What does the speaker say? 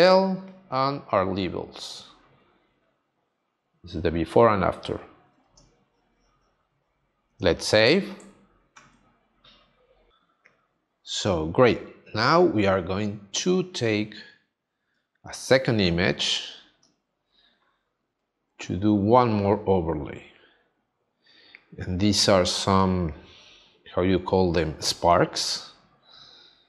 L and our levels. This is the before and after. Let's save. So great. Now we are going to take a second image to do one more overlay. And these are some, how you call them, sparks.